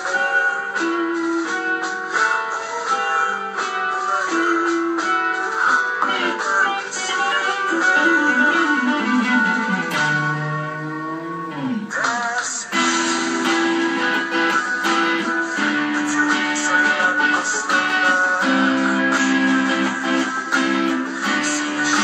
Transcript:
(no speech)